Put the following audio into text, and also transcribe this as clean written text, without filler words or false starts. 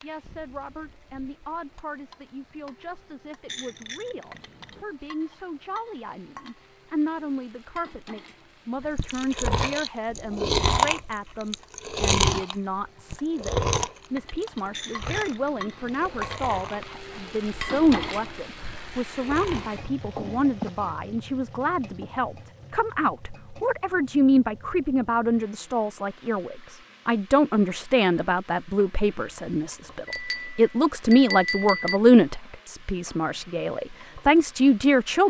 Yes, said Robert, and the odd part is that you feel just as if it was real. Her being so jolly, I mean. And not only the carpet makes... Mother turned her dear head and looked straight at them, and did not see them. Miss Peasemarsh was very willing, for now her stall, that had been so neglected, was surrounded by people who wanted to buy, and she was glad to be helped. "Come out! Whatever do you mean by creeping about under the stalls like earwigs?" "I don't understand about that blue paper," said Mrs. Biddle. "It looks to me like the work of a lunatic," said Peasemarsh gaily. "Thanks to you dear children,